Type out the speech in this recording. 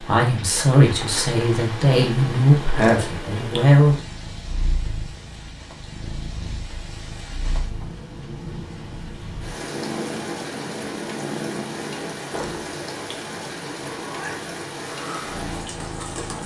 I am sorry to say that they knew perfectly well